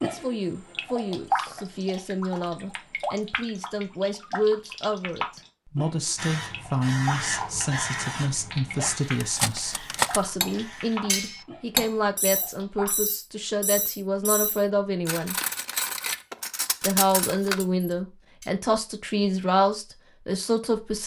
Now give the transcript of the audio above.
It's for you, Sophia Semyonova. And please don't waste words over it. Modesty, fineness, sensitiveness, and fastidiousness. Possibly, indeed. He came like that on purpose to show that he was not afraid of anyone. They howled under the window, and tossed the trees, roused a sort of